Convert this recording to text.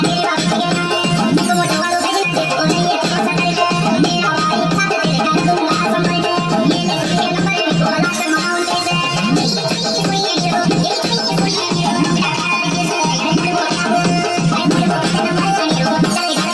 (no speech)